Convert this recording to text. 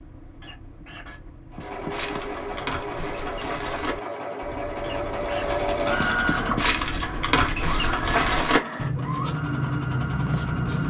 (no speech)